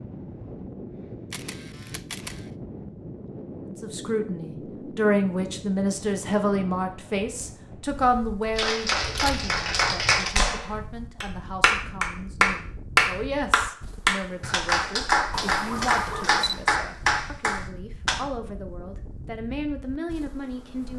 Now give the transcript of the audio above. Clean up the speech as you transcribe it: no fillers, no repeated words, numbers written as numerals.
Of scrutiny, during which the minister's heavily marked face took on the wary, fighting aspect which his department and the House of Commons knew. "Oh yes," murmured Sir Wilfrid, "if you want to dismiss her." Shocking belief, all over the world, that a man with $1 million of money can do